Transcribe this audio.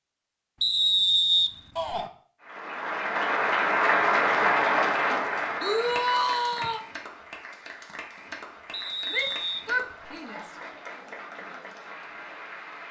Mr. Penis.